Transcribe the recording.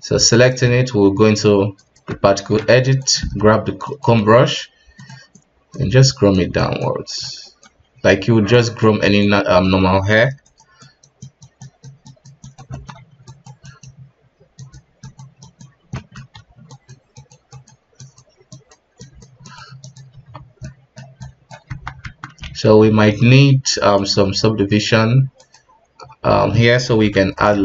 So selecting it, we'll go into the particle edit, grab the comb brush, and just comb it downwards, like you would just comb any normal hair. So we might need some subdivision here, so we can add